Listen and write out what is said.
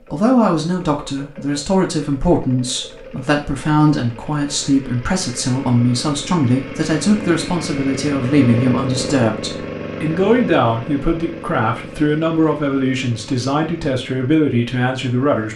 Although I was no doctor, the restorative importance of that profound and quiet sleep impressed itself on me so strongly that I took the responsibility of leaving him undisturbed. In going down, you put the craft through a number of evolutions designed to test your ability to answer the rudders